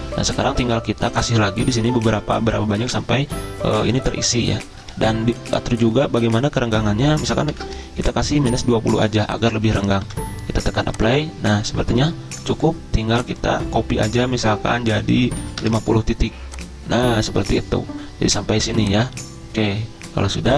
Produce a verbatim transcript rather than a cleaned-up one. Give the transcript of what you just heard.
Nah sekarang tinggal kita kasih lagi di sini beberapa berapa banyak sampai uh, ini terisi ya. Dan diatur juga bagaimana kerenggangannya. Misalkan kita kasih minus dua puluh aja agar lebih renggang. Kita tekan apply. Nah sepertinya cukup, tinggal kita copy aja misalkan jadi lima puluh titik. Nah seperti itu. Jadi sampai sini ya. Oke, kalau sudah